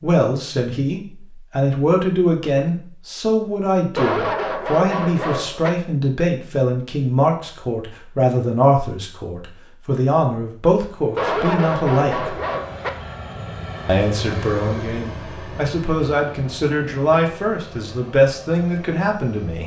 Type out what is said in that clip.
Well, said he, an it were to do again, so would I do, for I had liefer strife and debate fell in King Mark's court rather than Arthur's court, for the honour of both courts be not alike. Answered Burlingame, I suppose I'd consider July 1st as the best thing that could happen to me.